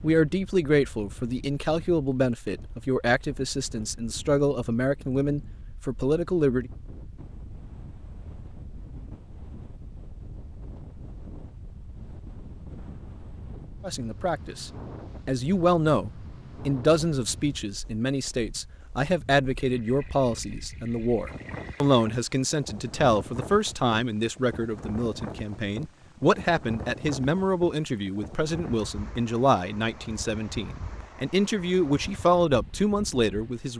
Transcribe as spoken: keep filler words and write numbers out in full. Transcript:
We are deeply grateful for the incalculable benefit of your active assistance in the struggle of American women for political liberty. Pressing the practice. As you well know, in dozens of speeches in many states, I have advocated your policies and the war. Alone has consented to tell for the first time in this record of the militant campaign what happened at his memorable interview with President Wilson in July nineteen seventeen, an interview which he followed up two months later with his